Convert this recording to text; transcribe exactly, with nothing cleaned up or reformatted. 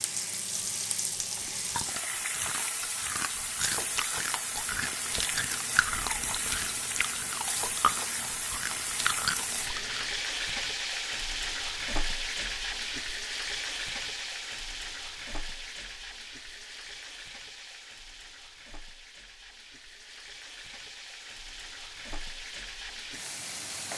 (no speech)